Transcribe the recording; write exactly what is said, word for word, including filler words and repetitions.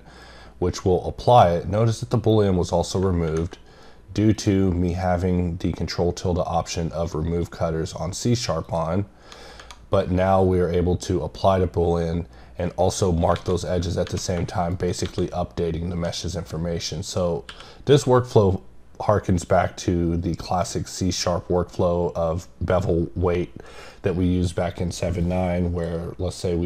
which will apply it. Notice that the Boolean was also removed due to me having the control tilde option of remove cutters on C sharp on. But now we are able to apply the Boolean and also mark those edges at the same time, basically updating the mesh's information. So this workflow harkens back to the classic C sharp workflow of bevel weight that we used back in seven nine, where let's say we